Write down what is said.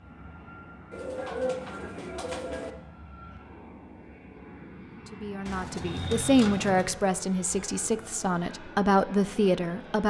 To be or not to be, the same which are expressed in his 66th sonnet, about the theatre, about